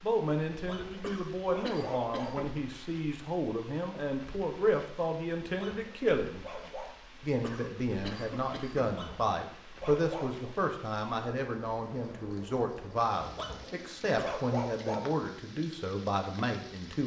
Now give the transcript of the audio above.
Bowman intended to do the boy no harm when he seized hold of him, and poor Griff thought he intended to kill him. Beginning that Ben had not begun to fight, for this was the first time I had ever known him to resort to violence, except when he had been ordered to do so by the mate in 2